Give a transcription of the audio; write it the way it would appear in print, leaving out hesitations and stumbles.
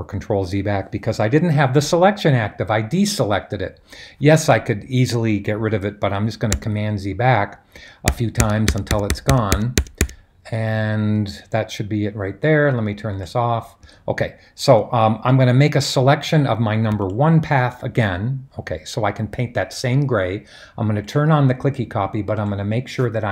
Control-Z back because I didn't have the selection active. I deselected it. Yes, I could easily get rid of it, but I'm just going to Command-Z back a few times until it's gone. And that should be it right there. Let me turn this off. Okay, so I'm going to make a selection of my number 1 path again. Okay, so I can paint that same gray. I'm going to turn on the clicky copy, but I'm going to make sure that